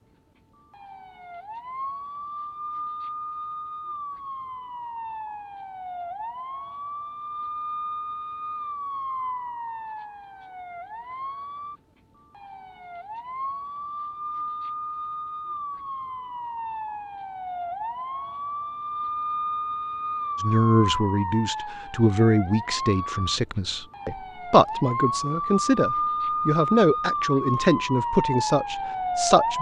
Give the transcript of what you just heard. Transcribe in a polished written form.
Nerves were reduced to a very weak state from sickness. But, my good sir, consider, you have no actual intention of putting such